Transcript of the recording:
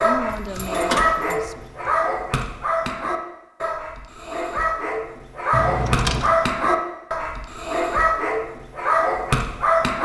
want a Merry Christmas.